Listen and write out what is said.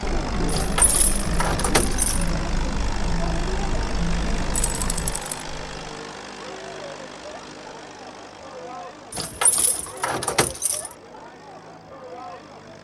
(no speech)